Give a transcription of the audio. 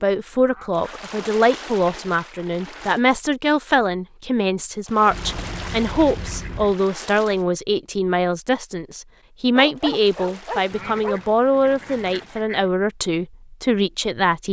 about 4 o'clock of a delightful autumn afternoon that Mr. Gilfillan commenced his march, in hopes, although Stirling was 18 miles distant, he might be able, by becoming a borrower of the night for an hour or two, to reach it that evening.